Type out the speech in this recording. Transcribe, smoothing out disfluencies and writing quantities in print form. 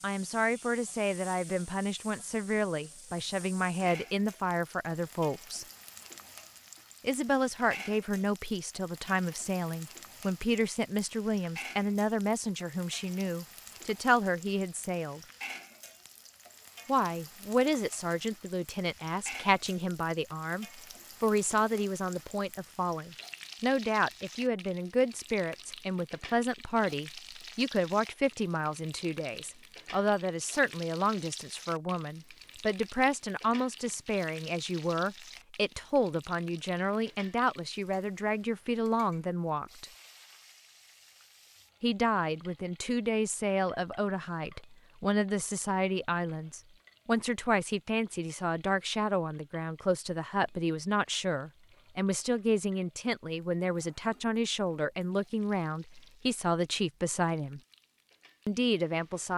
I am sorry for to say that I have been punished once severely by shoving my head in the fire for other folks. Isabella's heart gave her no peace till the time of sailing, when Peter sent Mr. Williams and another messenger whom she knew to tell her he had sailed. "Why, what is it, Sergeant?" the lieutenant asked, catching him by the arm, for he saw that he was on the point of falling. "No doubt, if you had been in good spirits and with a pleasant party, you could have walked 50 miles in 2 days, although that is certainly a long distance for a woman. But depressed and almost despairing as you were, it told upon you generally, and doubtless you rather dragged your feet along than walked." He died within 2 days' sail of Otaheite, one of the Society Islands. Once or twice he fancied he saw a dark shadow on the ground close to the hut, but he was not sure, and was still gazing intently when there was a touch on his shoulder, and looking round, he saw the chief beside him. Indeed, of ample size